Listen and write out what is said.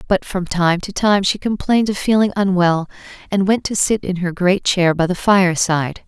But from time to time she complained of feeling unwell, and went to sit in her great chair by the fireside.